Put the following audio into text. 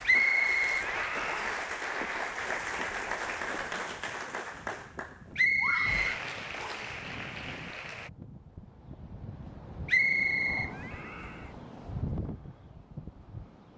(no speech)